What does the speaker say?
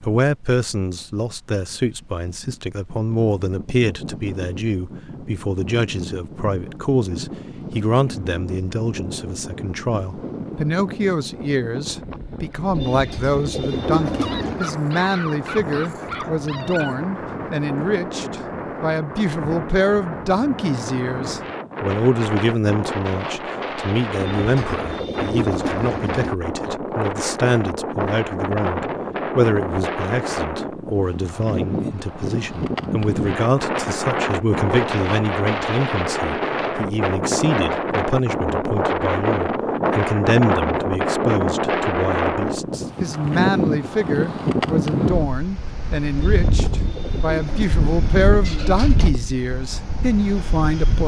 Aware persons lost their suits by insisting upon more than appeared to be their due before the judges of private causes. He granted them the indulgence of a second trial. Pinocchio's ears become like those of a donkey. His manly figure was adorned and enriched by a beautiful pair of donkey's ears. When orders were given them to march to meet their new emperor, the eagles could not be decorated, nor the standards pulled out of the ground, whether it was by accident or a divine interposition. And with regard to such as were convicted of any great delinquency, he even exceeded the punishment appointed by law, and condemned them to be exposed to wild beasts. His manly figure was adorned and enriched by a beautiful pair of donkey's ears. Can you find a place